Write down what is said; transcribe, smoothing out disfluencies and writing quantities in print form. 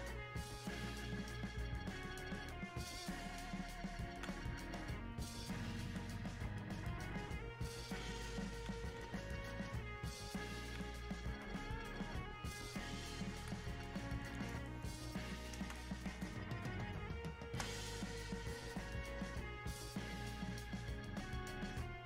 (no speech)